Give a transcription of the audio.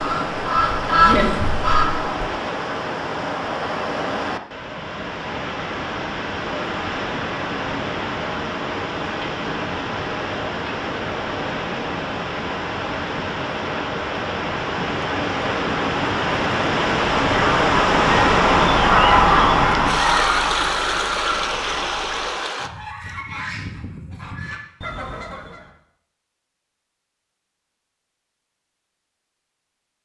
(no speech)